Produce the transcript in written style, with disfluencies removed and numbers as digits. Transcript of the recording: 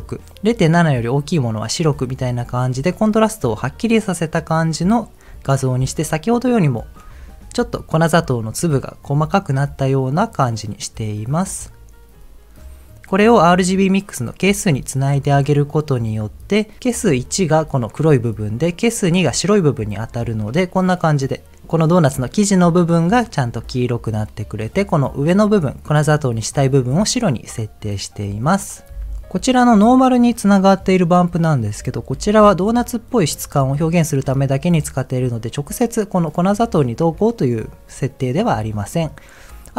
0.7 より大きいものは白くみたいな感じでコントラストをはっきりさせた感じの画像にして、先ほどよりもちょっと粉砂糖の粒が細かくなったような感じにしています。これを RGB ミックスの係数につないであげることによって、係数1がこの黒い部分で、係数2が白い部分に当たるので、こんな感じで、このドーナツの生地の部分がちゃんと黄色くなってくれて、この上の部分、粉砂糖にしたい部分を白に設定しています。こちらのノーマルにつながっているバンプなんですけど、こちらはドーナツっぽい質感を表現するためだけに使っているので、直接この粉砂糖にどうこうという設定ではありません。